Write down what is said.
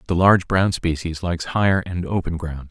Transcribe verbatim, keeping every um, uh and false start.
The large brown species likes higher and open ground.